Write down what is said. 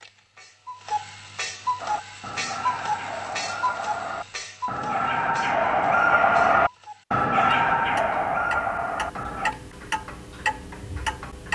(no speech)